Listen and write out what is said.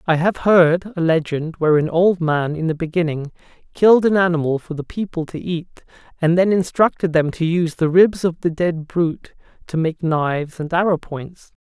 I have heard a legend where an old man in the beginning killed an animal for the people to eat, and then instructed them to use the ribs of the dead brute to make knives and arrow points.